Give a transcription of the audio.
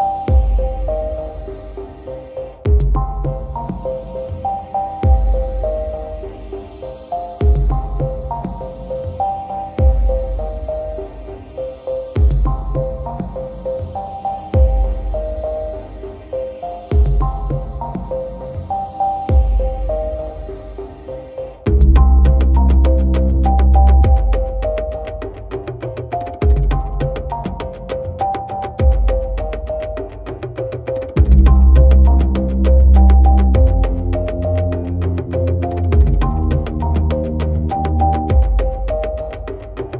(no speech)